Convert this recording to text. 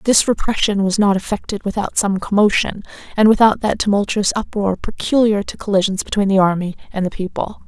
This repression was not effected without some commotion, and without that tumultuous uproar peculiar to collisions between the army and the people.